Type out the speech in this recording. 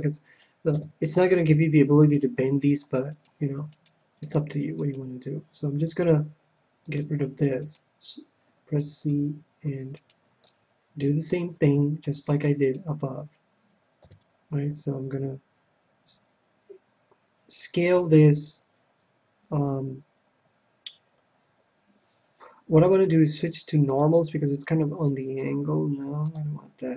because it's not going to give you the ability to bend these, but you know, it's up to you what you want to do. So I'm just going to get rid of this. Press C and do the same thing just like I did above. Right, so I'm going to scale this. What I want to do is switch to normals because it's kind of on the angle now. I don't want that.